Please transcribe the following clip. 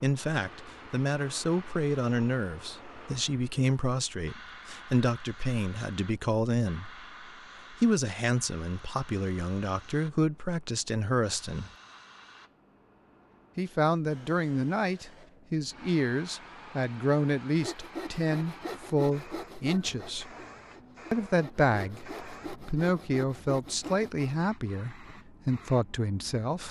In fact, the matter so preyed on her nerves that she became prostrate, and Dr. Payne had to be called in. He was a handsome and popular young doctor who had practiced in Hurriston. He found that during the night, his ears had grown at least 10 full inches. Out of that bag, Pinocchio felt slightly happier and thought to himself,